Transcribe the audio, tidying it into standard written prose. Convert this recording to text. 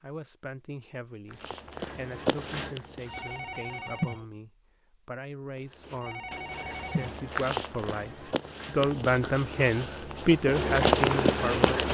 I was panting heavily, and a choking sensation came upon me, but I raced on, since it was for life. Though Bantam hens, Peter had seen me harmless